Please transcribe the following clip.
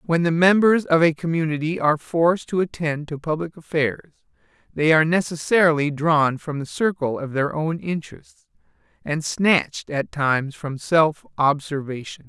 When the members of a community are forced to attend to public affairs, they are necessarily drawn from the circle of their own interests and snatched at times from self-observation.